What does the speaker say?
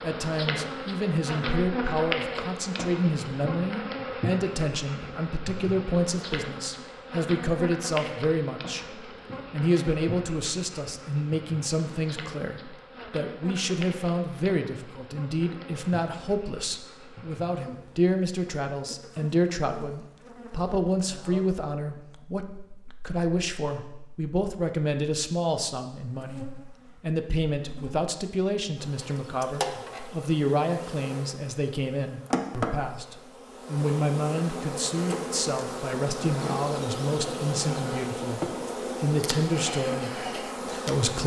At times, even his impaired power of concentrating his memory and attention on particular points of business has recovered itself very much, and he has been able to assist us in making some things clear that we should have found very difficult, indeed, if not hopeless, without him. Dear Mr. Traddles and dear Trotwood, Papa once free with honor, what could I wish for? We both recommended a small sum in money, and the payment without stipulation to Mr. Micawber of the Uriah claims as they came in, were passed, and when my mind could soothe itself by resting on all that was most innocent and beautiful in the tender story that was